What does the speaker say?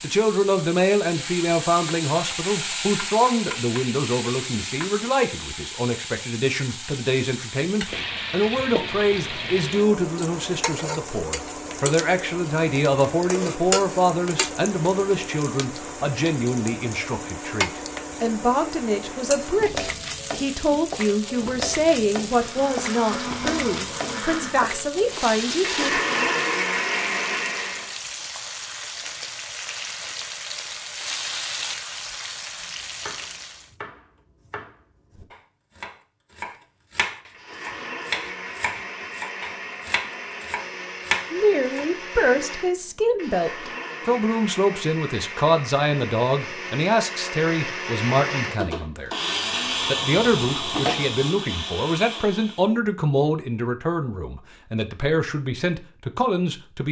The children of the male and female foundling hospital, who thronged the windows overlooking the sea, were delighted with this unexpected addition to the day's entertainment, and a word of praise is due to the Little Sisters of the Poor for their excellent idea of affording the poor, fatherless and motherless children a genuinely instructive treat. And Bogdanich was a brick. He told you were saying what was not true. Prince Vasily finds you to... nearly burst his skin belt. Toblerone slopes in with his cod's eye on the dog, and he asks Terry, was Martin Cunningham there? That the other boot, which he had been looking for, was at present under the commode in the return room, and that the pair should be sent to Cullen's to be